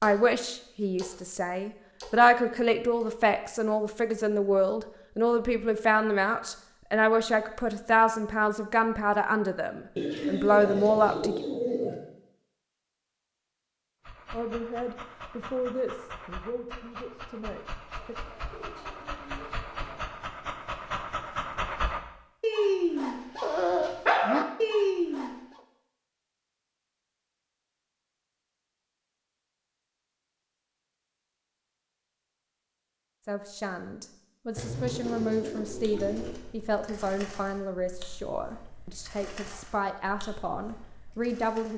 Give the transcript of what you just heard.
"I wish," he used to say, "that I could collect all the facts and all the figures in the world, and all the people who found them out, and I wish I could put 1,000 pounds of gunpowder under them, and blow them all up together. I've had before this, and will tell it to make." Self-shunned. With suspicion removed from Stephen, he felt his own final arrest sure. To take his spite out upon, redoubled his